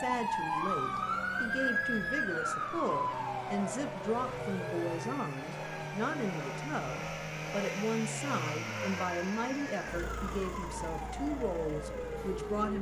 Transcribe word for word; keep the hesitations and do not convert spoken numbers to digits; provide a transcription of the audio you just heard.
Sad to relate, he gave too vigorous a pull, and Zip dropped from the boy's arms, not into the tub, but at one side, and by a mighty effort he gave himself two rolls which brought him